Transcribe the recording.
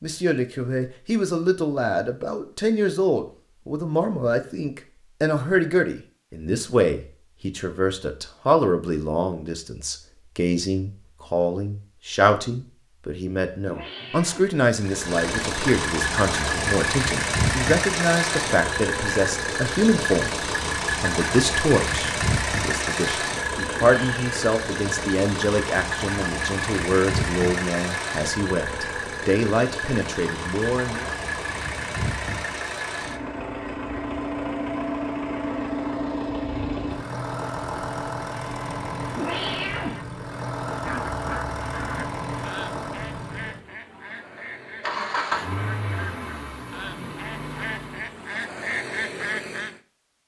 Monsieur le Curé, he was a little lad, about 10 years old, with a marmot, I think, and a hurdy-gurdy." In this way he traversed a tolerably long distance, gazing, calling, shouting, but he met no one. On scrutinizing this light, which appeared to his conscience with more attention, he recognized the fact that it possessed a human form, and that this torch was the bishop. He hardened himself against the angelic action and the gentle words of the old man as he wept. Daylight penetrated more and more.